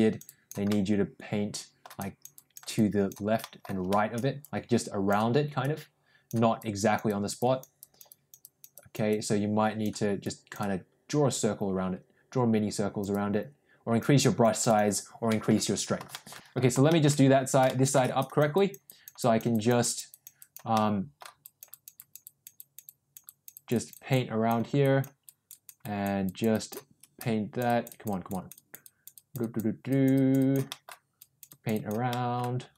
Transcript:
They need you to paint like to the left and right of it, like just around it kind of, not exactly on the spot. Okay, so you might need to just kind of draw a circle around it, draw mini circles around it, or increase your brush size, or increase your strength. Okay, so let me just do that side, this side up correctly, so I can just paint around here, and just paint that. Come on. Paint around.